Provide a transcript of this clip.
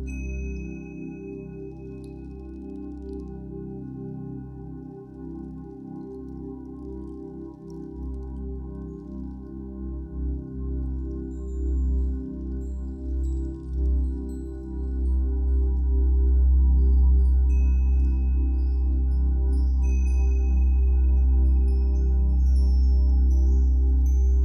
(no speech)